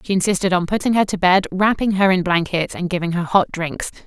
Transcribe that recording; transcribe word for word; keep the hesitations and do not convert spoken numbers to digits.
She insisted on putting her to bed, wrapping her in blankets, and giving her hot drinks.